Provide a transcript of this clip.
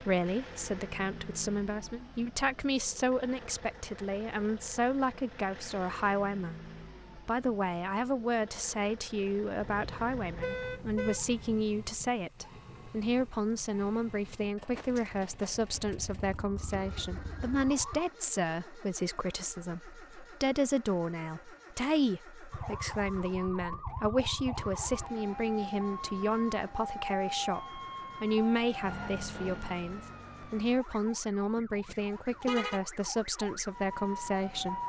"Really?" said the Count with some embarrassment. "You attack me so unexpectedly, and so like a ghost or a highwayman. By the way, I have a word to say to you about highwaymen, and was seeking you to say it." And hereupon Sir Norman briefly and quickly rehearsed the substance of their conversation. "The man is dead, sir," was his criticism. "Dead as a doornail." "Tay!" exclaimed the young man. "I wish you to assist me in bringing him to yonder apothecary's shop, and you may have this for your pains." And hereupon Sir Norman briefly and quickly rehearsed the substance of their conversation.